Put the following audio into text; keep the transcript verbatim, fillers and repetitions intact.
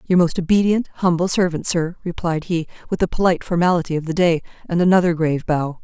"Your most obedient, humble servant, sir," replied he, with the polite formality of the day, and another grave bow.